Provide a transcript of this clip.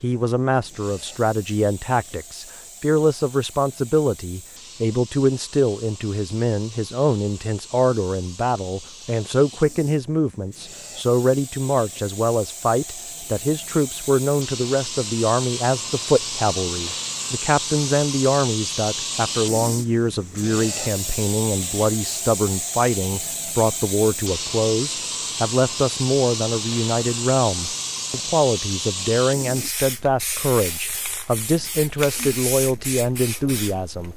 He was a master of strategy and tactics, fearless of responsibility, able to instill into his men his own intense ardor in battle, and so quick in his movements, so ready to march as well as fight, that his troops were known to the rest of the army as the foot cavalry. The captains and the armies that, after long years of dreary campaigning and bloody stubborn fighting, brought the war to a close, have left us more than a reunited realm. The qualities of daring and steadfast courage, of disinterested loyalty and enthusiasm,